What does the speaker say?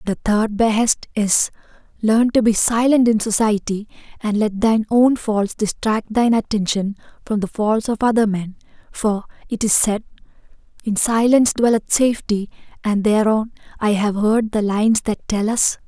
The third behest is, learn to be silent in society and let thine own faults distract thine attention from the faults of other men. For it is said, in silence dwelleth safety, and thereon I have heard the lines that tell us,